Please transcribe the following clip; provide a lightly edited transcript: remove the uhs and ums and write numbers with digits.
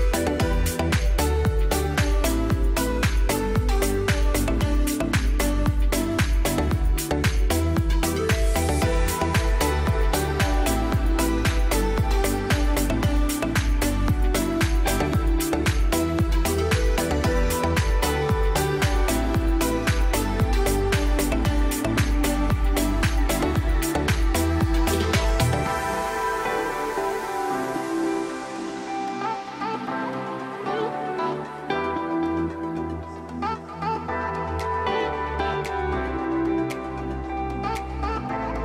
(no speech)